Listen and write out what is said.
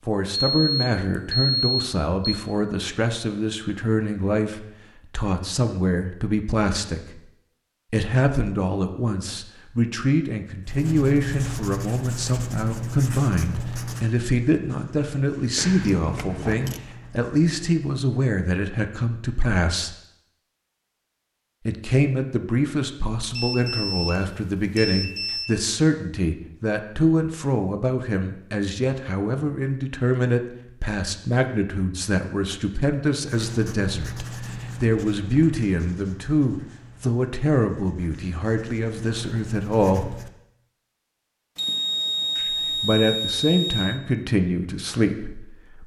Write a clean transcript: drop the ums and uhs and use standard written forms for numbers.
For stubborn matter turned docile before the stress of this returning life, taught somewhere to be plastic. It happened all at once, retreat and continuation for a moment somehow combined, and if he did not definitely see the awful thing, at least he was aware that it had come to pass. It came at the briefest possible interval after the beginning, this certainty that to and fro about him, as yet however indeterminate, passed magnitudes that were stupendous as the desert. There was beauty in them too, though a terrible beauty hardly of this earth at all. But at the same time continue to sleep.